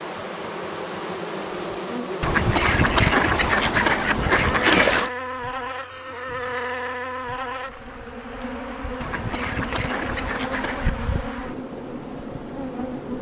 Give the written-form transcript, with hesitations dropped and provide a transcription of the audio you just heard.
(no speech)